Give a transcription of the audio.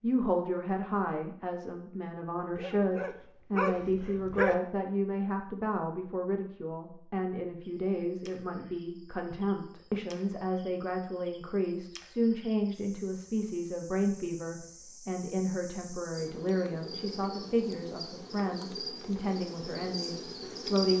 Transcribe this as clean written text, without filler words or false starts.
You hold your head high, as a man of honor should, and I deeply regret that you may have to bow before ridicule, and in a few days it might be contempt." As they gradually increased, soon changed into a species of brain fever, and in her temporary delirium she saw the figures of her friends contending with her enemies, floating